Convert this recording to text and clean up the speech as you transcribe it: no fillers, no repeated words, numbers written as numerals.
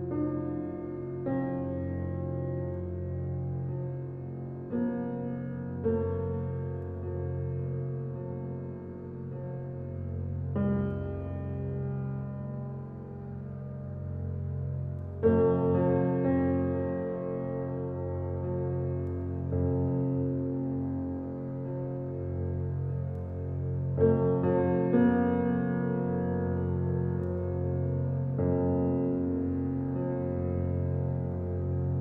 (no speech)